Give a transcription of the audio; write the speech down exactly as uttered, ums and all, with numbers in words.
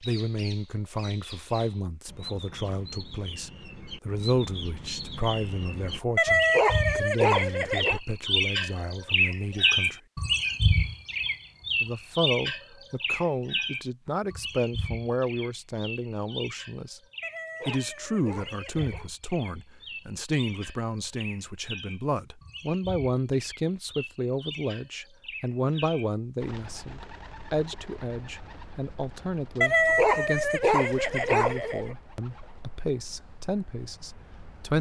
They remained confined for five months before the trial took place, the result of which deprived them of their fortune, condemning them to a perpetual exile from their native country. The funnel, the cone, it did not expand from where we were standing now motionless. It is true that our tunic was torn, and stained with brown stains which had been blood. One by one they skimmed swiftly over the ledge, and one by one they nestled, edge to edge, and alternately against the cube which had gone before them, a pace, ten paces,